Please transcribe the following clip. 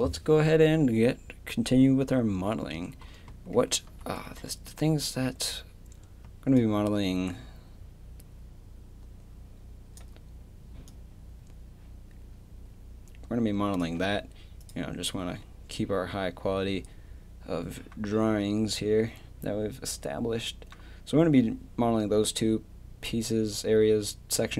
Let's go ahead and continue with our modeling. What the things that I'm going to be modeling. We're going to be modeling that. You know, just want to keep our high quality of drawings here that we've established. So we're going to be modeling those two pieces, areas, sections.